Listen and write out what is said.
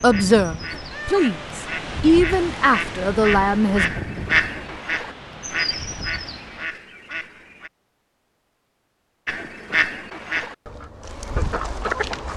Observe, please, even after the lamb has...